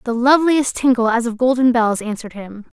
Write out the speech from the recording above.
The loveliest tinkle as of golden bells answered him.